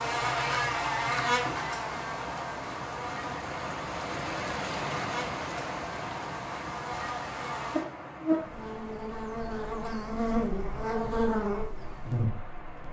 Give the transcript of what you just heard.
(no speech)